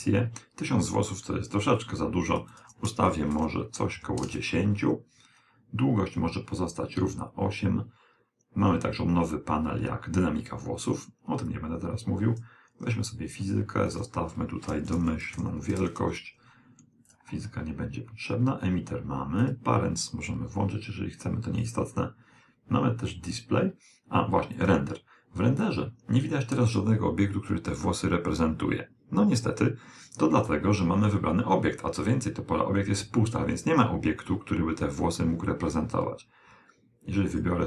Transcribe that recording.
1000 włosów to jest troszeczkę za dużo. Ustawię może coś koło 10. Długość może pozostać równa 8. Mamy także nowy panel jak dynamika włosów. O tym nie będę teraz mówił. Weźmy sobie fizykę, zostawmy tutaj domyślną wielkość. Fizyka nie będzie potrzebna. Emitter mamy. Parents możemy włączyć, jeżeli chcemy, to nieistotne. Mamy też display. A właśnie, render. W renderze nie widać teraz żadnego obiektu, który te włosy reprezentuje. No niestety, to dlatego, że mamy wybrany obiekt, a co więcej, to pole obiekt jest puste, a więc nie ma obiektu, który by te włosy mógł reprezentować. Jeżeli wybiorę